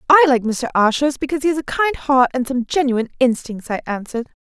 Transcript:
I like Mr. Ashurst because he has a kind heart and some genuine instincts, I answered.